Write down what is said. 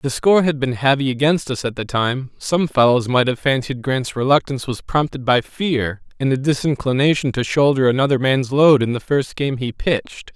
The score had been heavy against us at the time. Some fellows might have fancied Grant's reluctance was prompted by fear and a disinclination to shoulder another man's load in the first game he pitched.